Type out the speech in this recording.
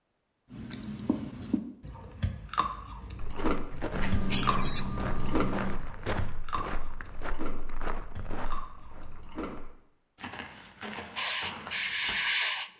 (no speech)